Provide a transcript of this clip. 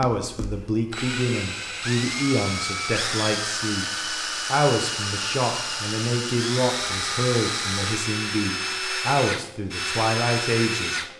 Hours from the bleak beginning, through eons of death-like sleep. Hours from the shock when the naked rock was hurled from the hissing deep. Hours through the twilight ages,